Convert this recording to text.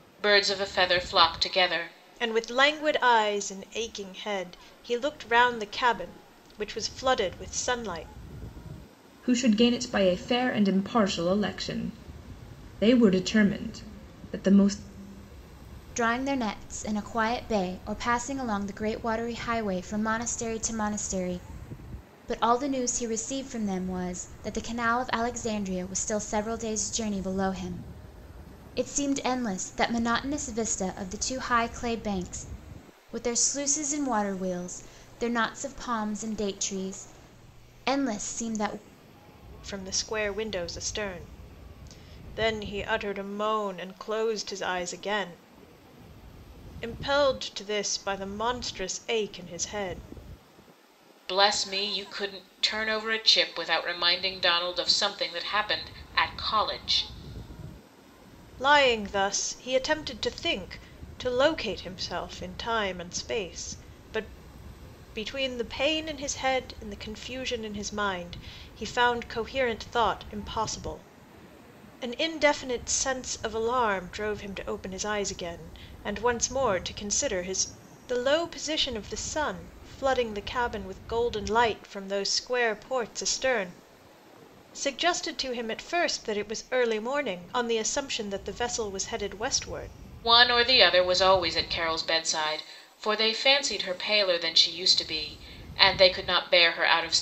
Birds of a feather flock together. And with languid eyes and aching head he looked round the cabin, which was flooded with sunlight. Who should gain it by a fair and impartial election. They were determined that the most... Drawing their nets in a quiet bay, or passing along the great watery highway from monastery to monastery. But all the news he received from them was, that the canal of Alexandria was still several days' journey below him. It seemed endless, that monotonous vista of the 2 high clay banks, with their sluices and water wheels, their knots of palms and date trees. Endless seemed that from the square windows astern. Then he uttered a moan and closed his eyes again, impelled to this by the monstrous ache in his head. Bless me, you couldn't turn over a chip without reminding Donald of something that happened at college. Lying thus, he attempted to think, to locate himself in time and space, but between the pain in his head and the confusion in his mind, he found coherent thought impossible. An indefinite sense of alarm drove him to open his eyes again, and once more to consider the low position of the sun, flooding the cabin with golden light from those square ports astern. Suggested to him at first that it was early morning, on the assumption that the vessel was headed westward. One or the other was always at Carol's bedside, for they fancied her paler than she used to be, and they could not bear her out of